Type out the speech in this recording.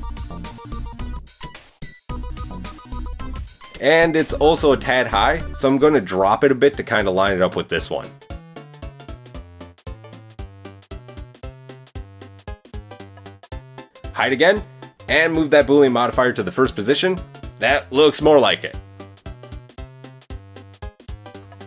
And it's also a tad high, so I'm going to drop it a bit to kind of line it up with this one. Hide again, and move that Boolean modifier to the first position. That looks more like it.